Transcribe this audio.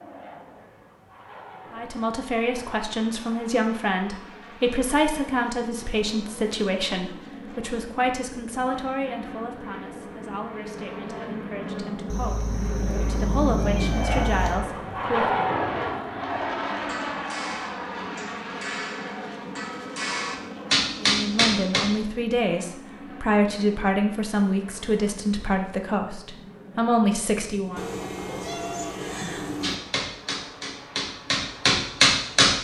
To multifarious questions from his young friend, a precise account of his patient's situation, which was quite as consolatory and full of promise as Oliver's statement had encouraged him to hope, to the whole of which Mr. Giles, who had been in London only 3 days, prior to departing for some weeks to a distant part of the coast. I'm only 61.